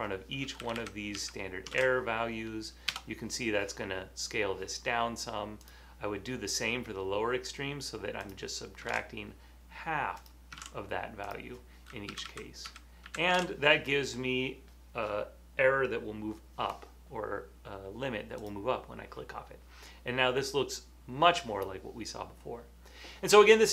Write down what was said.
front of each one of these standard error values. You can see that's going to scale this down some. I would do the same for the lower extreme so that I'm just subtracting half of that value in each case. And that gives me an error that will move up, or a limit that will move up when I click off it. And now this looks much more like what we saw before. And so again, this